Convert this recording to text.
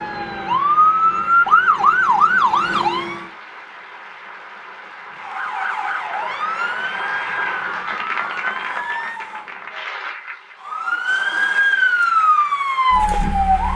(no speech)